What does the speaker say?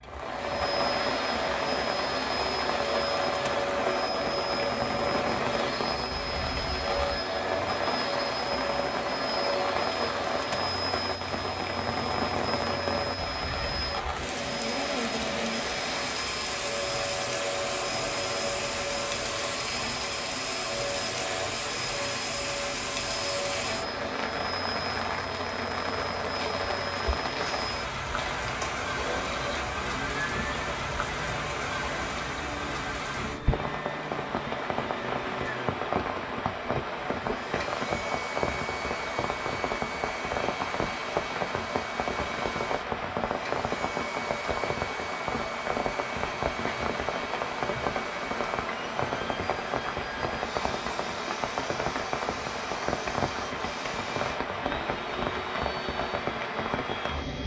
(no speech)